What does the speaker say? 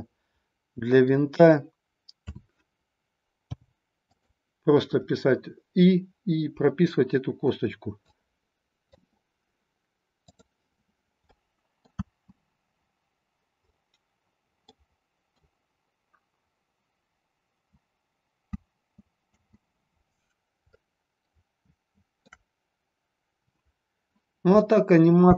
для винта просто писать и прописывать эту косточку. Ну а так анимация.